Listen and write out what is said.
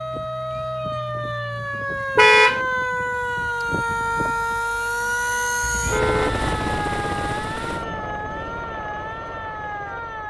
(no speech)